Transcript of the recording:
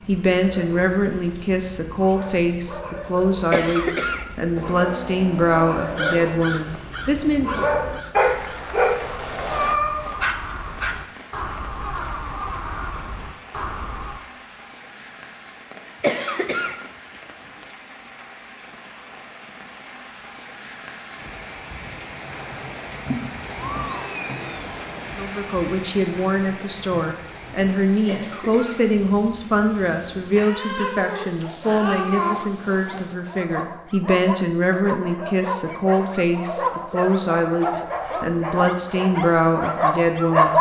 He bent and reverently kissed the cold face, the closed eyelids, and the blood-stained brow of the dead woman. This man... overcoat which he had worn at the store, and her neat, close-fitting homespun dress revealed to perfection the full, magnificent curves of her figure. He bent and reverently kissed the cold face, the closed eyelids, and the blood-stained brow of the dead woman.